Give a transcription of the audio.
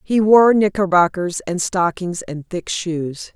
He wore knickerbockers and stockings and thick shoes.